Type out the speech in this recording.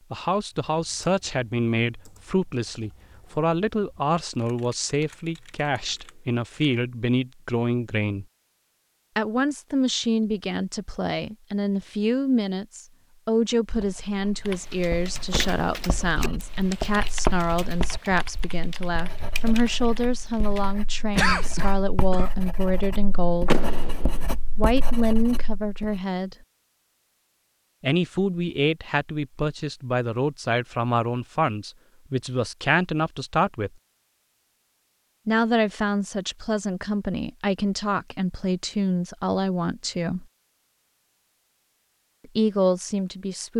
A house-to-house search had been made fruitlessly, for our little arsenal was safely cached in a field beneath growing grain. At once the machine began to play, and in a few minutes Ojo put his hand to his ears to shut out the sounds, and the cat snarled and Scraps began to laugh. From her shoulders hung a long train of scarlet wool embroidered in gold. White linen covered her head. Any food we ate had to be purchased by the roadside from our own funds, which was scant enough to start with. Now that I've found such pleasant company, I can talk and play tunes all I want to. Eagles seem to be spooked